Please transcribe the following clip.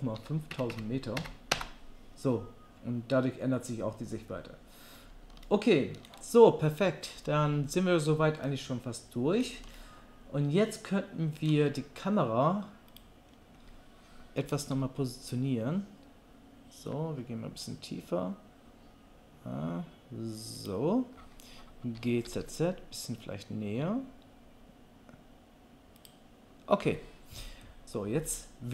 mal 5000 Meter. So, und dadurch ändert sich auch die Sichtweite. Okay, so, perfekt. Dann sind wir soweit eigentlich schon fast durch. Und jetzt könnten wir die Kamera etwas nochmal positionieren. So, wir gehen mal ein bisschen tiefer. So. GZZ, bisschen vielleicht näher. Okay. So, jetzt